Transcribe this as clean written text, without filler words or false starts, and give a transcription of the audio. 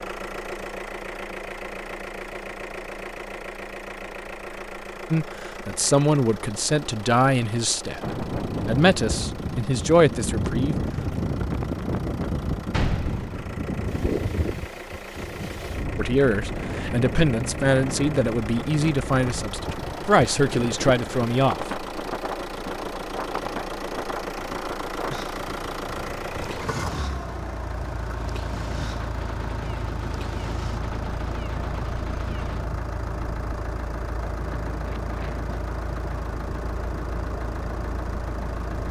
that someone would consent to die in his stead. Admetus, in his joy at this reprieve, courtiers and dependents fancied that it would be easy to find a substitute. Thrice Hercules tried to throw me off.